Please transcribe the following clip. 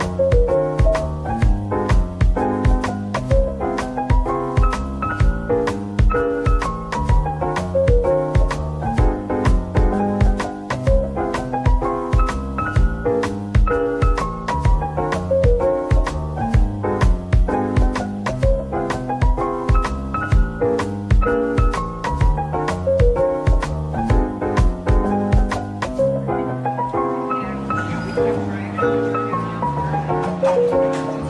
(no speech)